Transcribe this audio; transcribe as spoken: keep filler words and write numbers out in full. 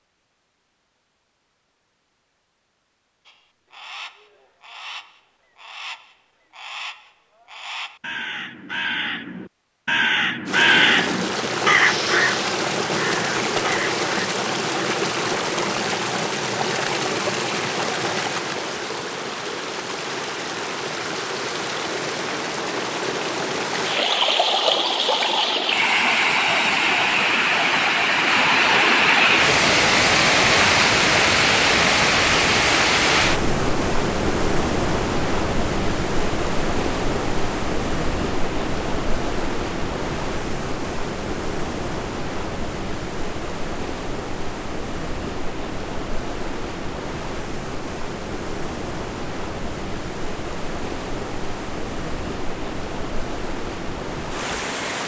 (no speech)